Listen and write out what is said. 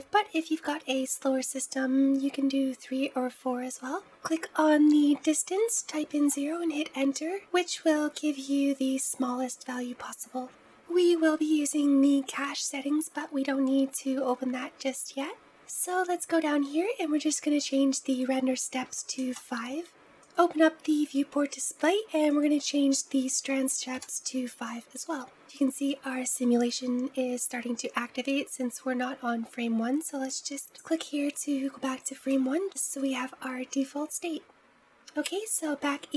But if you've got a slower system, you can do 3 or 4 as well. Click on the distance, type in 0 and hit enter, which will give you the smallest value possible. We will be using the cache settings, but we don't need to open that just yet. So let's go down here and we're just going to change the render steps to 5. Open up the viewport display and we're going to change the strand steps to 5 as well. You can see our simulation is starting to activate since we're not on frame 1, so let's just click here to go back to frame 1 just so we have our default state. Okay, so back